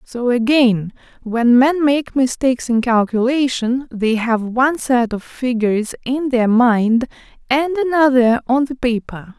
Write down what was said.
So again, when men make mistakes in calculation, they have one set of figures in their mind and another on the paper.